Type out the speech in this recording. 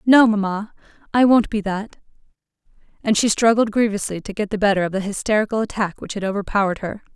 No, Mamma, I won't be that." And she struggled grievously to get the better of the hysterical attack which had overpowered her.